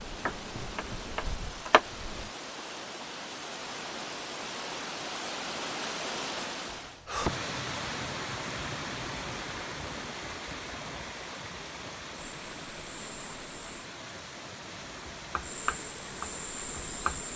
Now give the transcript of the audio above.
(no speech)